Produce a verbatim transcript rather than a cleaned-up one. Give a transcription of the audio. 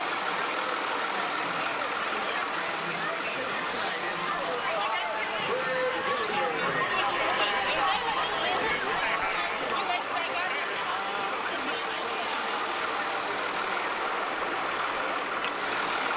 (no speech)